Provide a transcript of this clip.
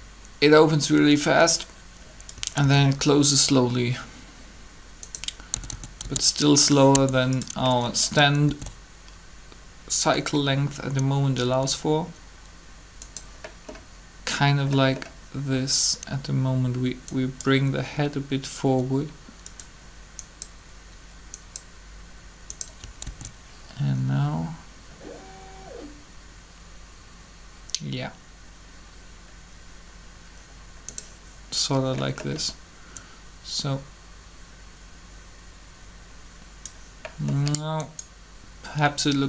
it opens really fast and then it closes slowly, but still slower than our standard cycle length at the moment allows for. Kind of like this at the moment. We bring the head a bit forward, and now, yeah, sort of like this. So now perhaps it looks